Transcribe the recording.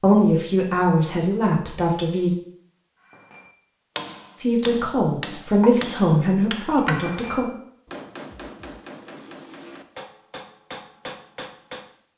Only a few hours had elapsed after Reed received a call from Mrs. Home and her brother, Dr. Cole.